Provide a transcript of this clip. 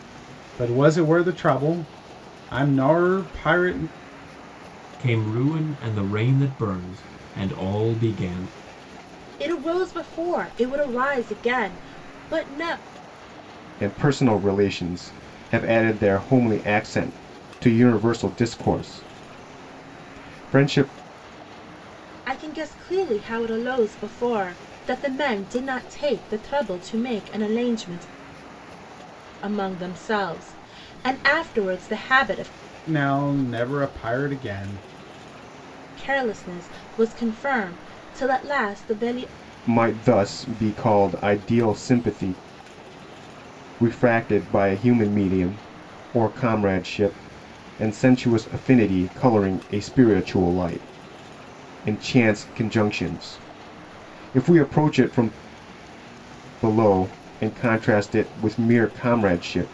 But was it worth the trouble? I'm nor pirate. Came ruin and the rain that burns, and all began. It arose before, it would arise again, but no. And personal relations have added their homely accent to universal discourse. Friendship. I can guess clearly how it arose before, that the men did not take the trouble to make an arrangement among themselves, and afterwards the habit of now never a pirate again. Carelessness was confirmed, till at last the very might thus be called ideal sympathy, refracted by a human medium, or comradeship, and sensuous affinity coloring a spiritual light, in chance conjunctions. If we approach it from below and contrast it with mere comradeship,